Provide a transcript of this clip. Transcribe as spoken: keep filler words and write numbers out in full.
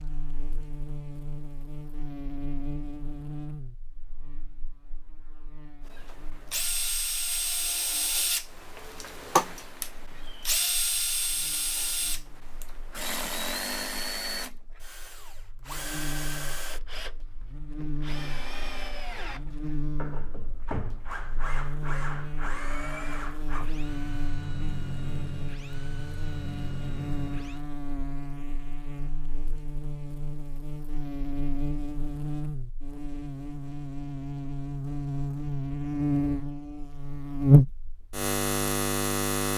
(no speech)